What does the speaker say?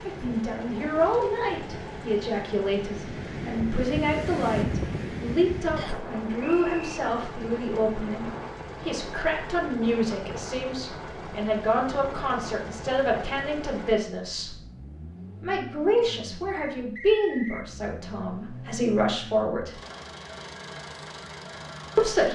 I've been down here all night, he ejaculated, and putting out the light, leaped up and drew himself through the opening. He's cracked on music, it seems, and had gone to a concert instead of attending to business. My gracious, where have you been? Burst out Tom, as he rushed forward. What's that?